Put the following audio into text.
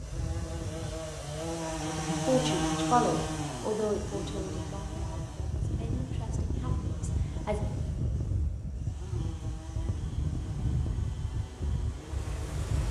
Fortune to follow, although it foretold many interesting happenings as